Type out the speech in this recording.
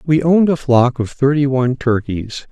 We owned a flock of 31 turkeys.